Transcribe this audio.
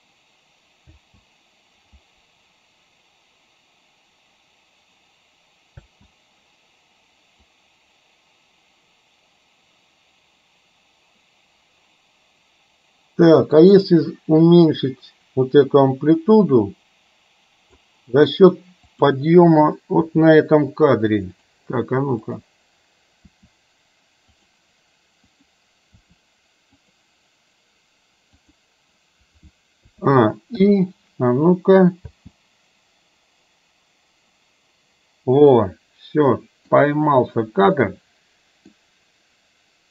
Так, а если уменьшить вот эту амплитуду за счет подъема вот на этом кадре. Так, а ну-ка. А ну-ка. О, все, поймался кадр.